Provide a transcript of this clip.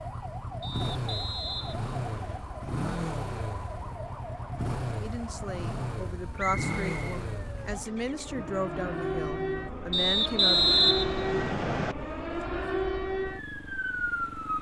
Hidden slain over the prostrate woman. As the minister drove down the hill, a man came out of the